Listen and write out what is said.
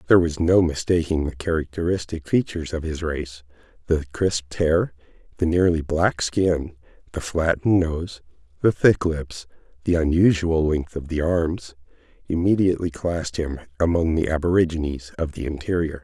There was no mistaking the characteristic features of his race: the crisped hair, the nearly black skin, the flattened nose, the thick lips, the unusual length of the arms, immediately classed him among the aborigines of the interior.